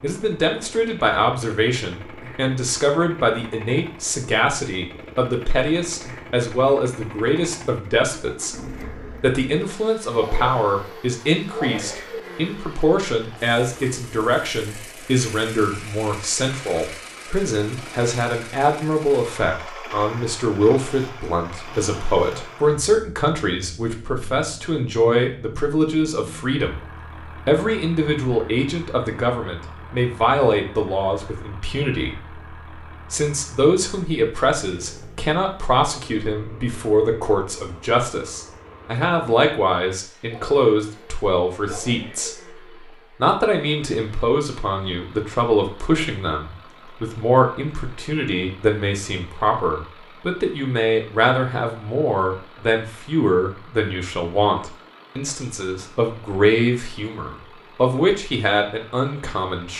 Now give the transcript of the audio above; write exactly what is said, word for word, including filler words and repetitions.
It has been demonstrated by observation and discovered by the innate sagacity of the pettiest as well as the greatest of despots that the influence of a power is increased in proportion as its direction is rendered more central. Prison has had an admirable effect on Mister Wilfrid Blunt as a poet. For in certain countries which profess to enjoy the privileges of freedom, every individual agent of the government may violate the laws with impunity, since those whom he oppresses cannot prosecute him before the courts of justice. I have likewise enclosed twelve receipts. Not that I mean to impose upon you the trouble of pushing them with more importunity than may seem proper, but that you may rather have more than fewer than you shall want. Instances of grave humor, of which he had an uncommon